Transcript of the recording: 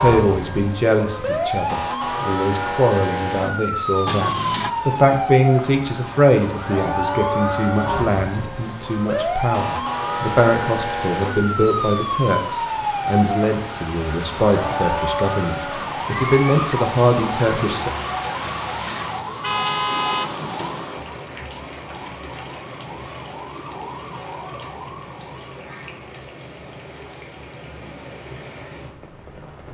They've always been jealous of each other, always quarrelling about this or that, the fact being that each is afraid of the others getting too much land and too much power. The barrack hospital had been built by the Turks and lent to the English by the Turkish government. It had been meant for the hardy Turkish